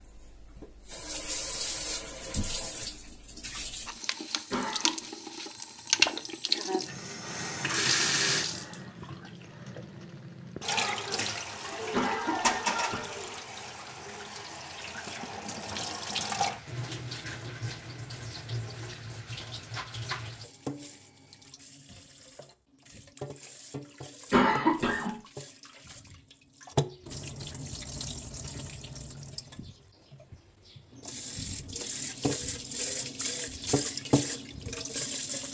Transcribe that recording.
(no speech)